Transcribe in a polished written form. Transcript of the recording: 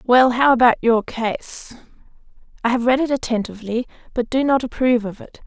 Well, how about your case? I have read it attentively, but do not approve of it.